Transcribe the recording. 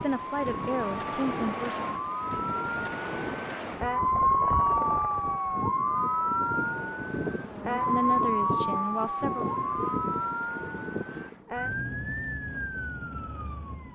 Then a flight of arrows came from the bushes. And another his chin, while several